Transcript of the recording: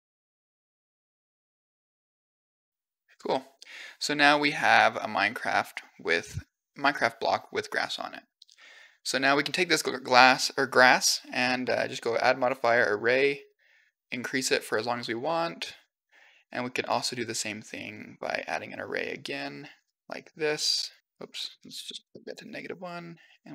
Cool. So now we have a Minecraft block with grass on it. So now we can take this grass and just go add modifier array, increase it for as long as we want. And we can also do the same thing by adding an array again, like this. Oops, let's just put that to -1. And